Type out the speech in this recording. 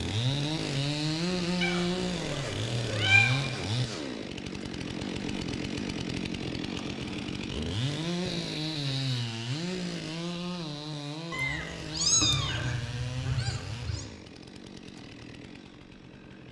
(no speech)